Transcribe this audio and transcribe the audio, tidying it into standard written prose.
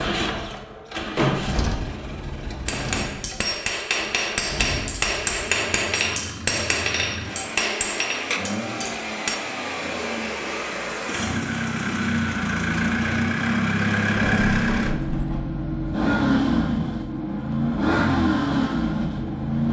(no speech)